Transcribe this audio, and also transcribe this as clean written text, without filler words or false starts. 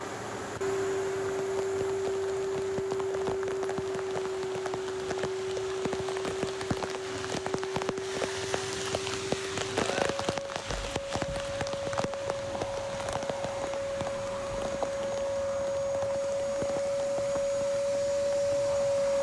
(no speech)